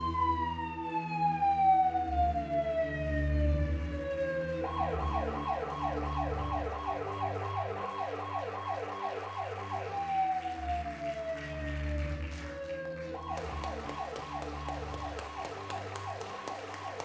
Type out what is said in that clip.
(no speech)